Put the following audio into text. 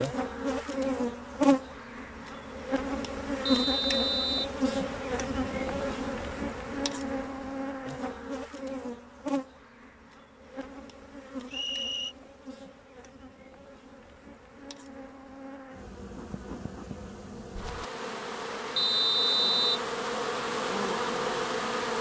(no speech)